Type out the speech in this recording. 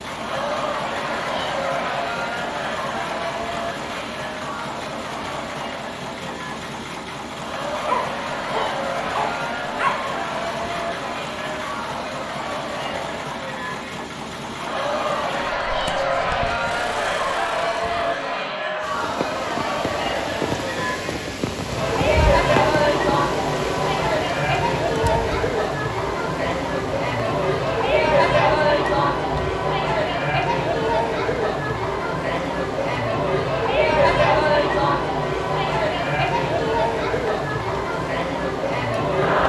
(no speech)